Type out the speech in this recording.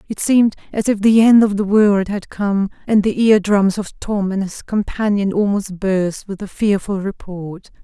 It seemed as if the end of the world had come, and the eardrums of Tom and his companion almost burst with the fearful report.